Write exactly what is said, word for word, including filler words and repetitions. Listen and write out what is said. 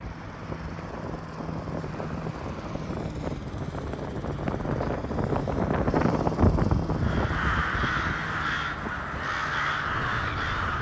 (no speech)